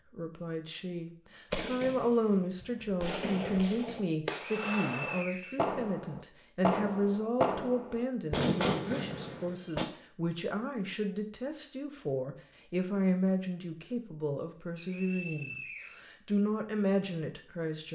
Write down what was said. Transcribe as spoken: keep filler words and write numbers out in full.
replied she. "Time alone, Mr Jones, can convince me that you are a true penitent, and have resolved to abandon those vicious courses which I should detest you for, if I imagined you capable of persevering in them." "Do not imagine it," cries Jones.